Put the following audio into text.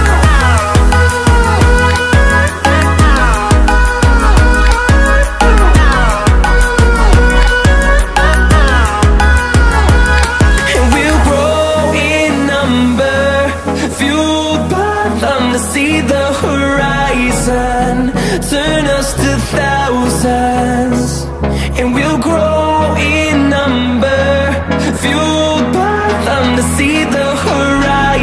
See the horizon, turn us to thousands, and we'll grow in number, fueled by them to see the horizon.